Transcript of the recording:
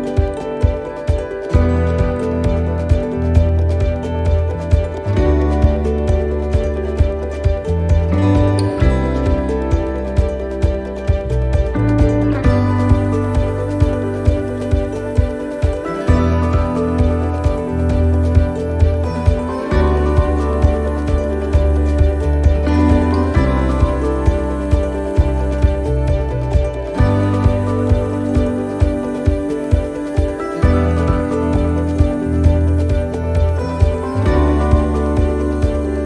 (no speech)